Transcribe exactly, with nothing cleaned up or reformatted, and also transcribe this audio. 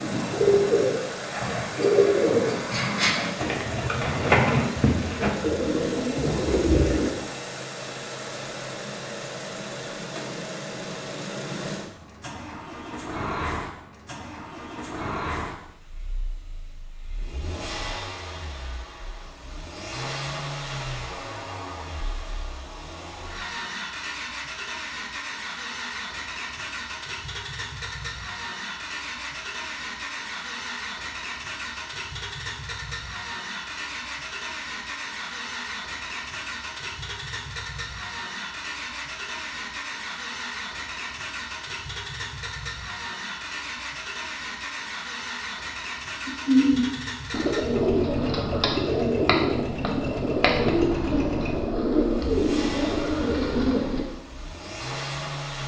(no speech)